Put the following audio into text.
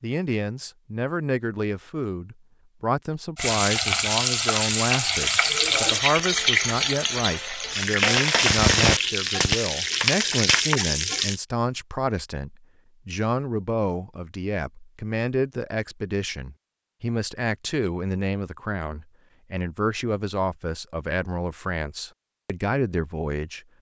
The Indians, never niggardly of food, brought them supplies as long as their own lasted, but the harvest was not yet ripe, and their means did not match their goodwill. An excellent seaman and staunch Protestant, Jean Ribaut of Dieppe, commanded the expedition. He must act, too, in the name of the crown, and in virtue of his office of Admiral of France. He had guided their voyage,